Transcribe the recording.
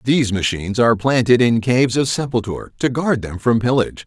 These machines are planted in caves of sepulture to guard them from pillage.